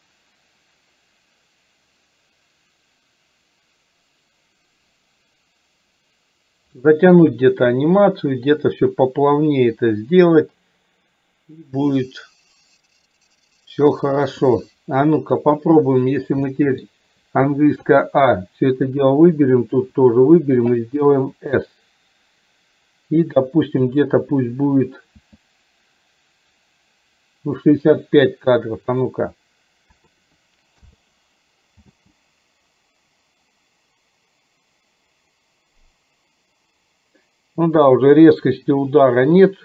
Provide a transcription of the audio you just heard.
Затянуть где-то анимацию, где-то все поплавнее это сделать. И будет все хорошо. А ну-ка попробуем, если мы теперь английское А, все это дело выберем, тут тоже выберем и сделаем S. И допустим где-то пусть будет 65 кадров. А ну-ка. Ну да, уже резкости удара нет.